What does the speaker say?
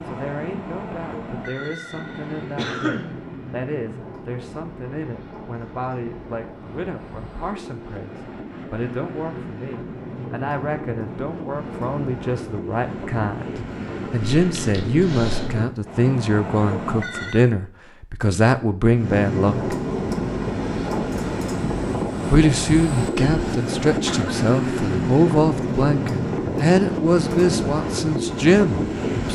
So there ain't no doubt that there is something in that print. That is, there's something in it when a body like Widow or Parson prays. But it don't work for me. And I reckon it don't work for only just the right kind. And Jim said you must count the things you're going to cook for dinner, because that will bring bad luck. Pretty soon he gasped and stretched himself and moved off the blanket, and it was Miss Watson's Jim.